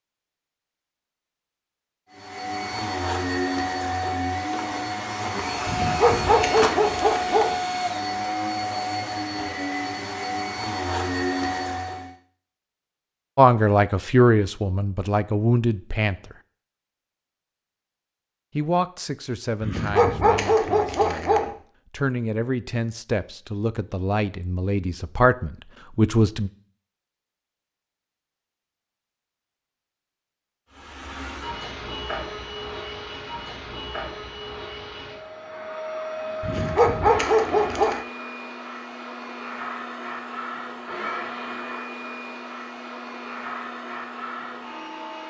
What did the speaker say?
No longer like a furious woman, but like a wounded panther. He walked 6 or 7 times round the place where turning at every 10 steps to look at the light in Milady's apartment, which was to